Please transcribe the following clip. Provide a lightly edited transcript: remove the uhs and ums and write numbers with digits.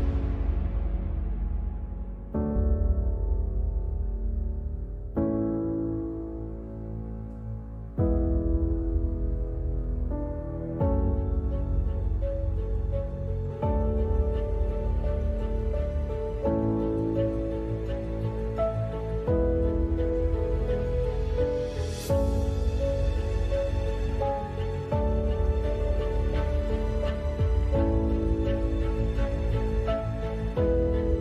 (no speech)